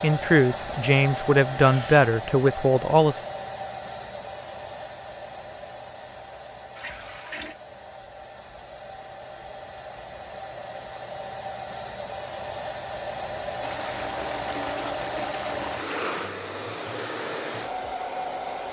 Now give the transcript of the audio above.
In truth, James would have done better to withhold all his...